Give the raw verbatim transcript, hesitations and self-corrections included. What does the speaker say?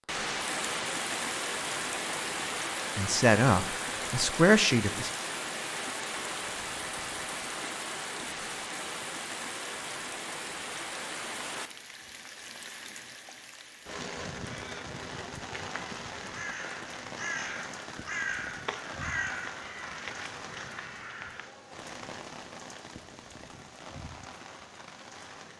and set up a square sheet of this.